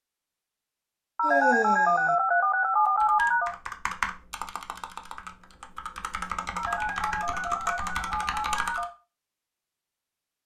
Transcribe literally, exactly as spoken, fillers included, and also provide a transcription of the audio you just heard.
(no speech)